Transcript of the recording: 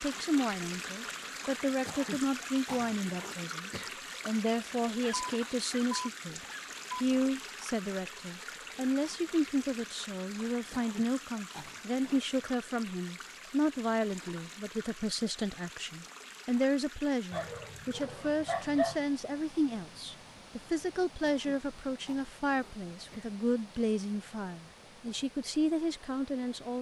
Take some wine, uncle. But the rector could not drink wine in that prison, and therefore he escaped as soon as he could. You, said the rector, unless you can think of it so, you will find no comfort. Then he shook her from him, not violently, but with a persistent action. And there is a pleasure, which at first transcends everything else. The physical pleasure of approaching a fireplace with a good blazing fire. And she could see that his countenance all